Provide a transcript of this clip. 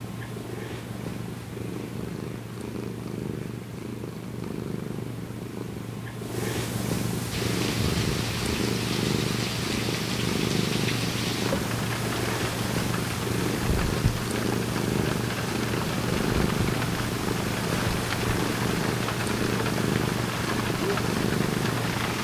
(no speech)